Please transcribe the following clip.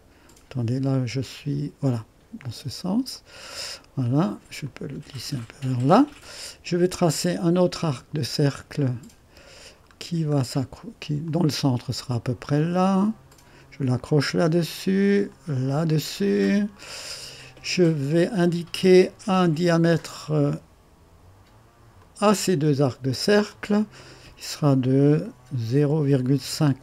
Attendez, là je suis, voilà, dans ce sens. Voilà, je peux le glisser un peu vers là. Je vais tracer un autre arc de cercle dont le centre sera à peu près là. Je l'accroche là-dessus, là-dessus. Je vais indiquer un diamètre à ces deux arcs de cercle. Il sera de 0,5